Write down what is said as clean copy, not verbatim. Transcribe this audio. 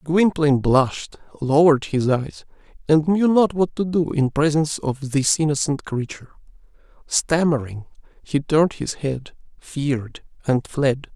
Gwynplaine blushed, lowered his eyes, and knew not what to do in presence of this innocent creature. Stammering, he turned his head, feared, and fled.